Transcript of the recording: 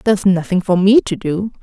There's nothing for me to do.